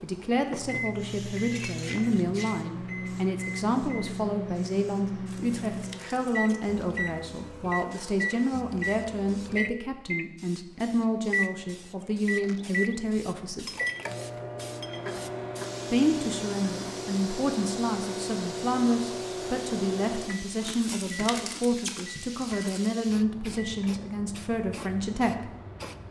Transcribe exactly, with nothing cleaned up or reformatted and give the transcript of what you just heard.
It declared the stadholdership hereditary in the male line, and its example was followed by Zeeland, Utrecht, Gelderland and Overijssel, while the States General in their turn claimed the captain and admiral generalship of the Union hereditary offices. Spain to surrender an important slice of southern Flanders, but to be left in possession of a belt of fortresses to cover their Netherlands positions against further French attack.